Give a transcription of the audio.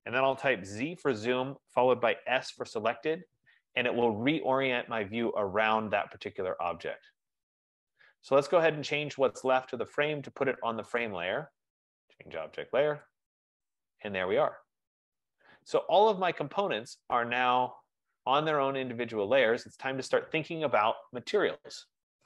and then I'll type Z for zoom followed by S for selected, and it will reorient my view around that particular object. So let's go ahead and change what's left to the frame to put it on the frame layer. Change object layer, and there we are. So all of my components are now on their own individual layers. It's time to start thinking about materials.